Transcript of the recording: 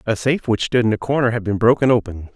A safe which stood in a corner had been broken open.